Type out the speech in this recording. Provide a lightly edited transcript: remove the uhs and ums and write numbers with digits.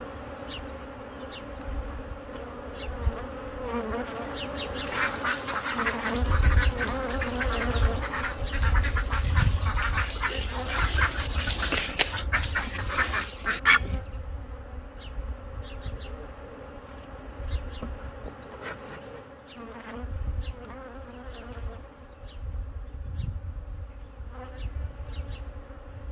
(no speech)